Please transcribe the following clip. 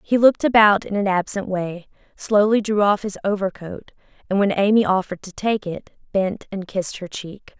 He looked about in an absent way, slowly drew off his overcoat, and when Amy offered to take it, bent and kissed her cheek.